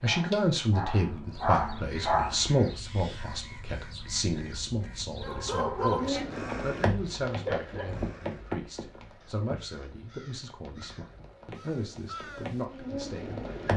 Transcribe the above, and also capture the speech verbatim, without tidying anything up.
As she glanced from the table with the fireplace where the smallest of all possible kettles was singing a small song in a small voice, her daily satisfaction increased, so much so indeed that Missus Corley smiled. Notice this did not be mistaken.